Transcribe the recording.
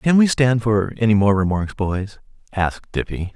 "Can we stand for any more remarks, boys?" asked Dippy.